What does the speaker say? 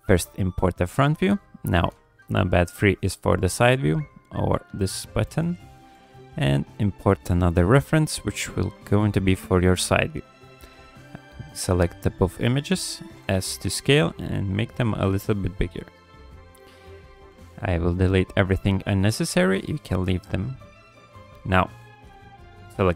First import the front view. Now numpad 3 is for the side view, or this button. And import another reference, which will going to be for your side view. Select both images, S to scale, and make them a little bit bigger. I will delete everything unnecessary, you can leave them. Now, select